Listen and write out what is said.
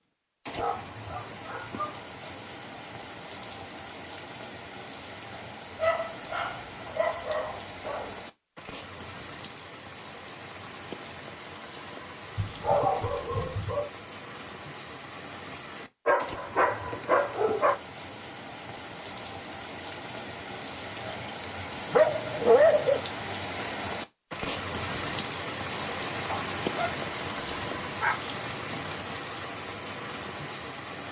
(no speech)